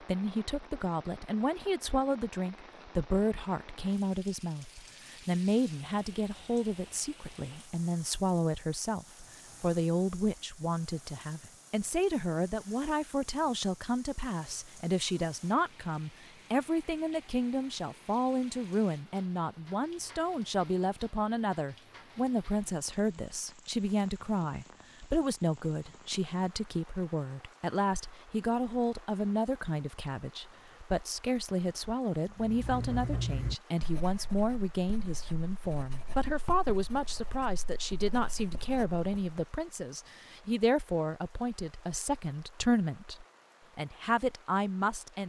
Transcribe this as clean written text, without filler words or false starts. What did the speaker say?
Then he took the goblet, and when he had swallowed the drink, the bird heart came out of his mouth. The maiden had to get hold of it secretly, and then swallow it herself, for the old witch wanted to have it. And say to her that what I foretell shall come to pass, and if she does not come, everything in the kingdom shall fall into ruin, and not one stone shall be left upon another. When the princess heard this, she began to cry, but it was no good. She had to keep her word. At last he got a hold of another kind of cabbage, but scarcely had swallowed it when he felt another change, and he once more regained his human form. But her father was much surprised that she did not seem to care about any of the princes. He therefore appointed a second tournament. And have it I must, and